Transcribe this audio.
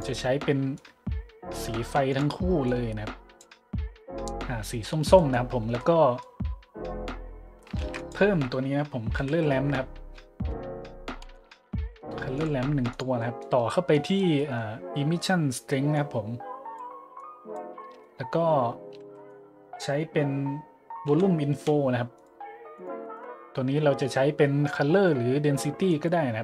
จะใช้เป็นสีไฟทั้งคู่เลยนะครับสีส้มๆนะครับผมแล้วก็เพิ่มตัวนี้นะผมคัลเลอร์แลมป์นะครับคัลเลอร์แลมป์1ตัวนะครับต่อเข้าไปที่emission string นะครับผมแล้วก็ใช้เป็น volume info นะครับตัวนี้เราจะใช้เป็น color หรือ density ก็ได้นะครับ